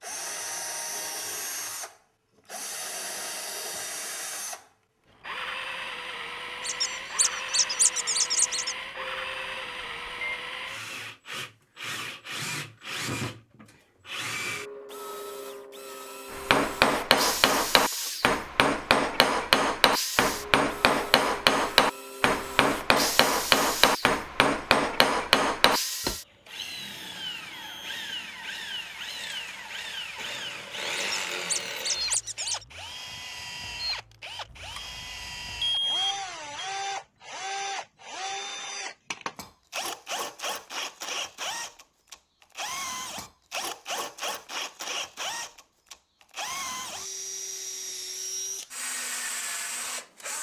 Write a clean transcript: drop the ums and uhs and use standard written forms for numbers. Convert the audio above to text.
(no speech)